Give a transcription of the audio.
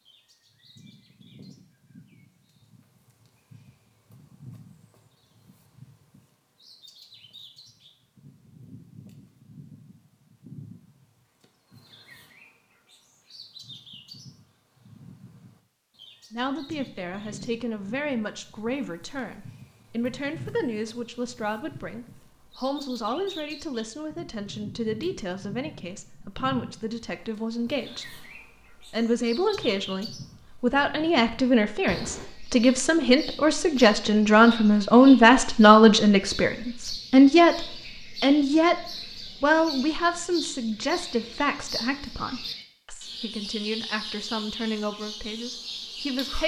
Now that the affair has taken a very much graver turn, in return for the news which Lestrade would bring, Holmes was always ready to listen with attention to the details of any case upon which the detective was engaged, and was able occasionally, without any active interference, to give some hint or suggestion drawn from his own vast knowledge and experience. And yet, well, we have some suggestive facts to act upon, he continued after some turning over of pages. He was